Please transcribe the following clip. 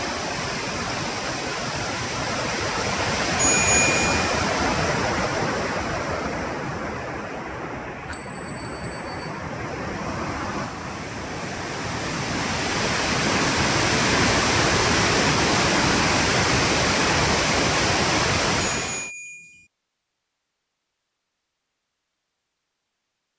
(no speech)